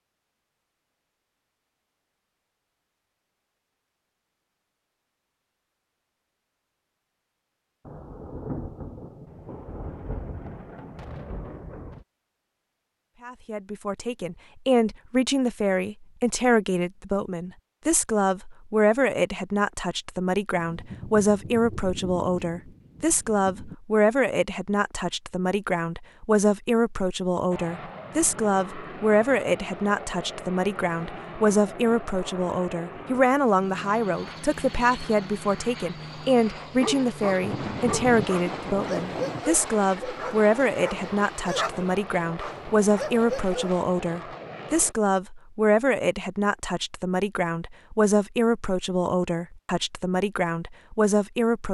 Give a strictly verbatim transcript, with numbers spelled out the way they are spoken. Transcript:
Path he had before taken, and, reaching the ferry, interrogated the boatman. This glove, wherever it had not touched the muddy ground, was of irreproachable odor. This glove, wherever it had not touched the muddy ground, was of irreproachable odor. This glove, wherever it had not touched the muddy ground, was of irreproachable odor. He ran along the high road, took the path he had before taken, and, reaching the ferry, interrogated the boatman. This glove, wherever it had not touched the muddy ground, was of irreproachable odor. This glove, wherever it had not touched the muddy ground, was of irreproachable odor. Touched the muddy ground, was of irreproachable